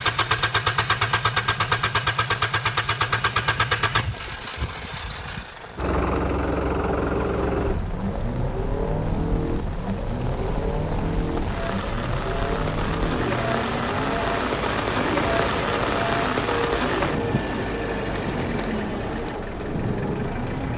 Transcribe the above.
(no speech)